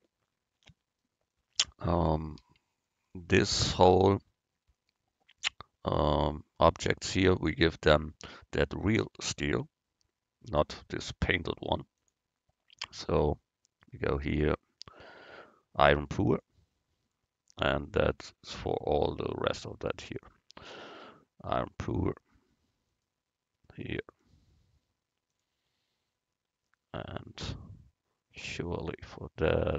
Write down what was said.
this whole objects here, we give them that real steel, not this painted one. So we go here, iron poor, and that's for all the rest of that here. Iron poor here, and surely for that